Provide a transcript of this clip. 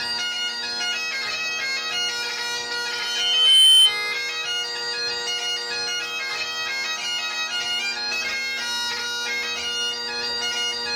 (no speech)